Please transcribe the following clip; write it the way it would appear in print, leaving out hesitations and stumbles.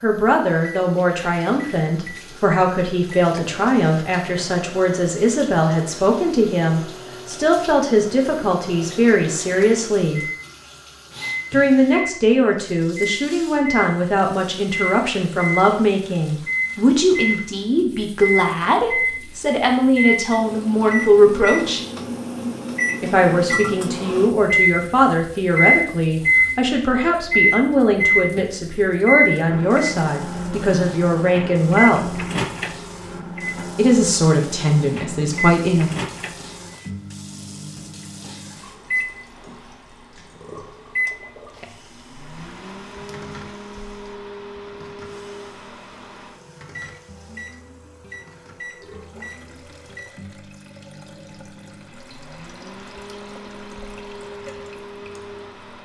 Her brother, though more triumphant, for how could he fail to triumph after such words as Isabel had spoken to him, still felt his difficulties very seriously. During the next day or two, the shooting went on without much interruption from love-making. "Would you indeed be glad?" said Emily in a tone of mournful reproach. "If I were speaking to you or to your father theoretically, I should perhaps be unwilling to admit superiority on your side because of your rank and wealth." It is a sort of tenderness that is quite innocent.